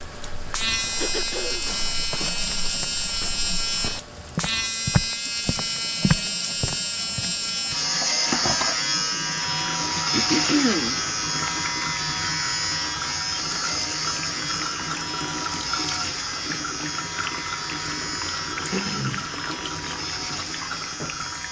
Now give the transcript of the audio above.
(no speech)